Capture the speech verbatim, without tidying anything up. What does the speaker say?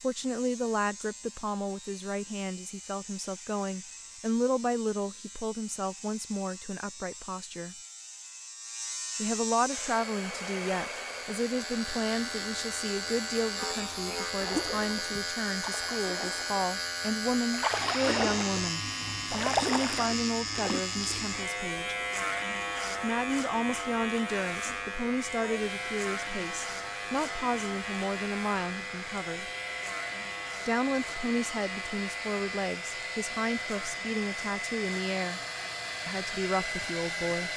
Fortunately, the lad gripped the pommel with his right hand as he felt himself going, and little by little he pulled himself once more to an upright posture. We have a lot of traveling to do yet, as it has been planned that we shall see a good deal of the country before it is time to return to school this fall. And woman, good young woman, perhaps you may find an old feather of Miss Temple's page. Maddened almost beyond endurance, the pony started at a furious pace, not pausing until more than a mile had been covered. Down went the pony's head between his forward legs, his hind hoofs beating a tattoo in the air. "I had to be rough with you, old boy,"